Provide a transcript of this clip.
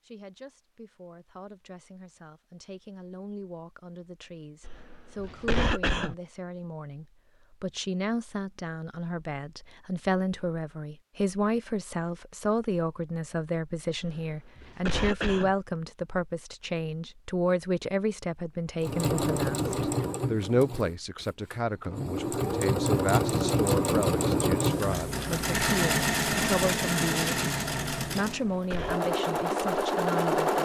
She had just before thought of dressing herself and taking a lonely walk under the trees, so cool and green on this early morning, but she now sat down on her bed and fell into a reverie. His wife herself saw the awkwardness of their position here, and cheerfully welcomed the purposed change, towards which every step had been taken with her last. There is no place except a catacomb which will contain so vast a store of relics as you described. But the fear, troublesome being. Matrimonial ambition is such an honourable thing.